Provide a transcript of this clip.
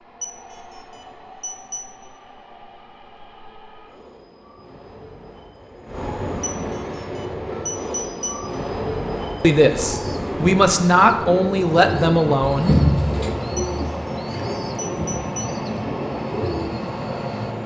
This. We must not only let them alone,